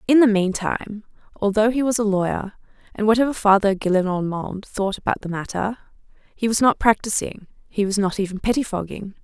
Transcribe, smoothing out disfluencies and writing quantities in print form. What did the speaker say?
In the meantime, although he was a lawyer, and whatever Father Gillenormand thought about the matter, he was not practicing, he was not even pettifogging.